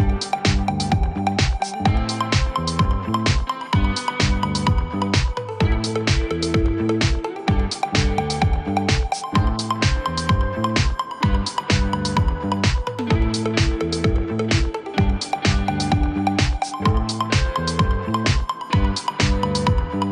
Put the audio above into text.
(no speech)